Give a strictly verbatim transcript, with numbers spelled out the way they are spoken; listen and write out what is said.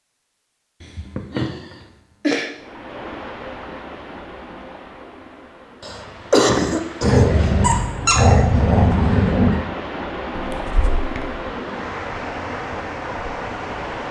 (no speech)